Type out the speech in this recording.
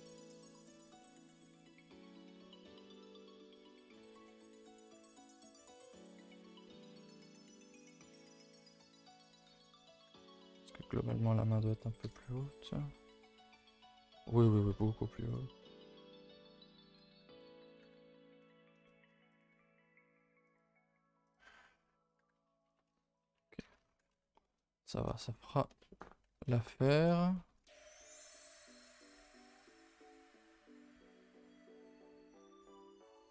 Parce que globalement la main doit être un peu plus haute. Oui, beaucoup plus haute. Okay. Ça va, ça fera l'affaire.